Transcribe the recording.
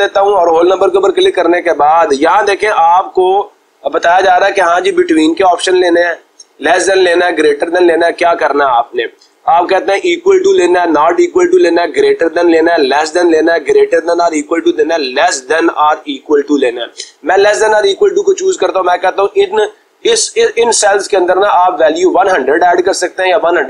देता हूं और होल नंबर के ऊपर क्लिक करने के बाद यहाँ देखें आपको बताया जा रहा है कि हाँ जी बिटवीन के ऑप्शन लेने हैं, लेस देन लेना है, ग्रेटर देन लेना है। क्या करना है आपने, आप कहते हैं इक्वल टू लेना है, नॉट इक्वल टू लेना है, ग्रेटर देन लेना है, लेस देन लेना है, ग्रेटर देन और इक्वल टू लेना है, लेस देन और इक्वल टू लेना है। मैं लेस देन और इक्वल टू को चूज करता हूं। मैं कहता हूं इन सेल्स के अंदर ना आप वैल्यू 100 ऐड कर सकते हैं या 100